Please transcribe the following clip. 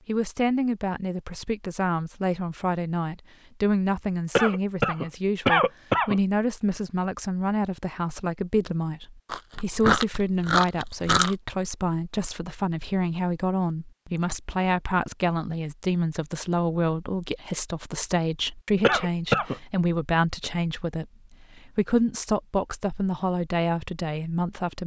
He was standing about near the Prospector's Arms late on Friday night, doing nothing and seeing everything as usual, when he noticed Mrs. Mullockson run out of the house like a bedlamite. He saw Sir Ferdinand ride up, so he hid close by, just for the fun of hearing how he got on. We must play our parts gallantly as demons of this lower world, or get hissed off the stage. History had changed, and we were bound to change with it. We couldn't stop boxed up in the Hollow day after day, month after